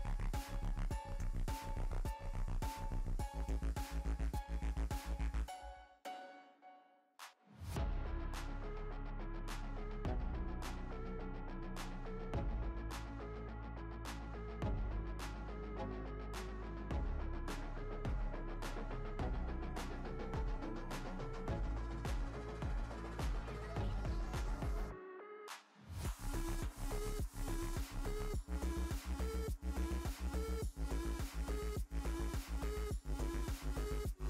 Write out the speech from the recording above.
(no speech)